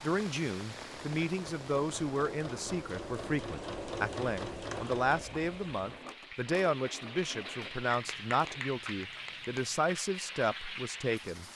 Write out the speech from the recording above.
During June, the meetings of those who were in the secret were frequent. At length, on the last day of the month, the day on which the bishops were pronounced not guilty, the decisive step was taken.